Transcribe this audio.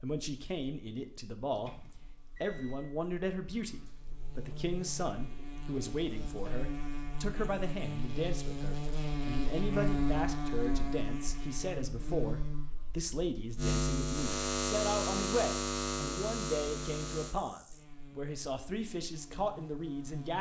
and when she came in it to the ball, everyone wondered at her beauty. But the king's son, who was waiting for her, took her by the hand and danced with her, and when anybody asked her to dance, he said as before, "This lady is dancing with me." He set out on his way, and one day came to a pond, where he saw 3 fishes caught in the reeds and gasping.